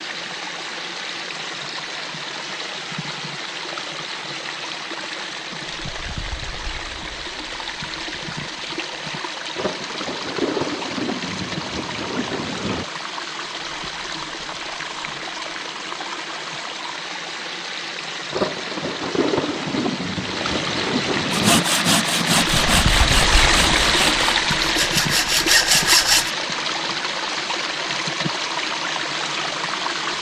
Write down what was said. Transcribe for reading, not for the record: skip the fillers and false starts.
(no speech)